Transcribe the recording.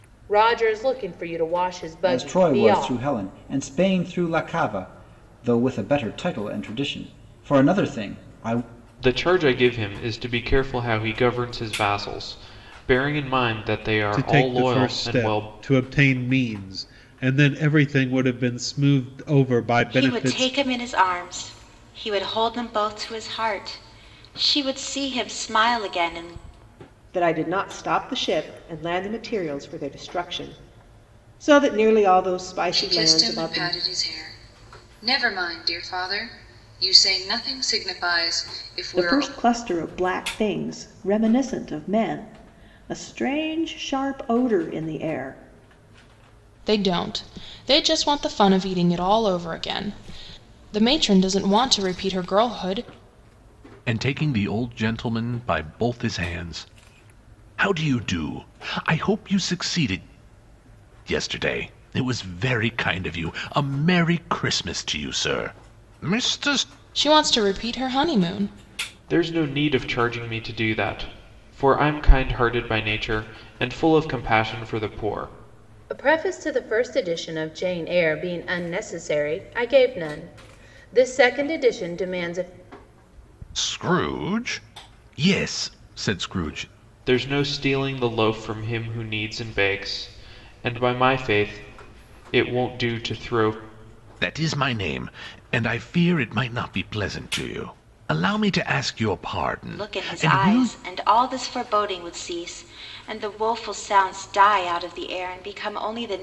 Roger's looking for you to wash his buggy. As Troy was through Helen, and Spain through La Cava, though with a better title and tradition. For another thing, the charge I give him is to be careful how he governs his vassals, bearing in mind that they are all loyal and well. To obtain means, and then everything would have been smoothed over by benefits. He would take them in his arms. He would hold them both to his heart. She would see him smile again and... That I did not stop the ship and land the materials for their destruction, so that nearly all those spicy lands about them... She kissed him and patted his hair. Never mind, dear father. You say nothing signifies if we're... The first cluster of black things, reminiscent of men. A strange, sharp odor in the air. They don't. They just want the fun of eating it all over again. The matron doesn't want to repeat her girlhood. And taking the old gentleman by both his hands. How do you do? I hope you succeeded yesterday. It was very kind of you. A Merry Christmas to you, sir. Mr. She wants to repeat her honeymoon. There's no need of charging me to do that, for I'm kind-hearted by nature and full of compassion for the poor. A preface to the first edition of Jane Eyre being unnecessary, I gave none. This second edition demands a... Scrooge? Yes, said Scrooge. There's no stealing the loaf from him who needs and begs, and by my faith, it won't do to throw... That is my name, and I fear it might not be pleasant to you. Allow me to ask your pardon. Look in his eyes, and all this foreboding would cease, and the woeful sounds die out of the air and become only the